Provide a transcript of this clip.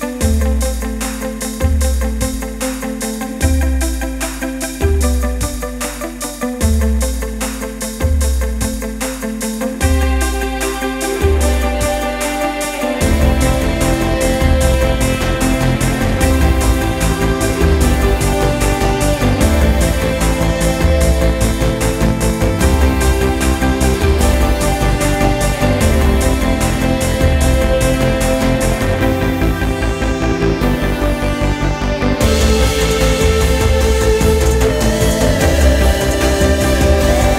(no speech)